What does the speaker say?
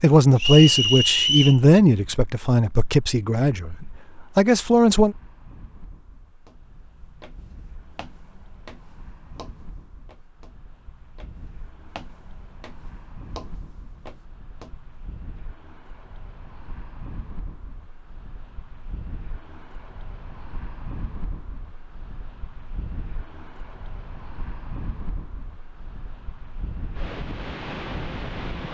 It wasn't a place at which, even then, you'd expect to find a Poughkeepsie graduate. I guess Florence went...